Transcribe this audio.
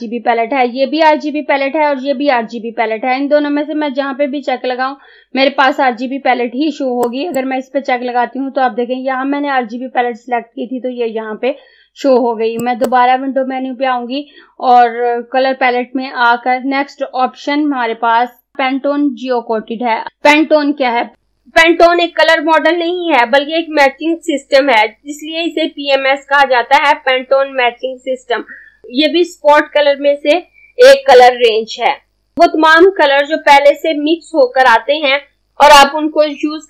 RGB palette है, ये भी RGB पैलेट है और ये भी RGB पैलेट है। इन दोनों में से मैं जहां पे भी चेक लगाऊं मेरे पास RGB पैलेट ही शो होगी। अगर मैं इस पे चेक लगाती हूँ तो आप देखें यहाँ मैंने RGB पैलेट सिलेक्ट की थी तो ये यहाँ पे शो हो गई। मैं दोबारा विंडो मेन्यू पे आऊंगी और कलर पैलेट में आकर नेक्स्ट ऑप्शन हमारे पास पेंटोन जियोकोटेड है। पेंटोन क्या है? पेंटोन एक कलर मॉडल नहीं है बल्कि एक मैचिंग सिस्टम है, इसलिए इसे PMS कहा जाता है, पेंटोन मैचिंग सिस्टम। ये भी स्पॉट कलर में से एक कलर रेंज है। वो तमाम कलर जो पहले से मिक्स होकर आते हैं और आप उनको यूज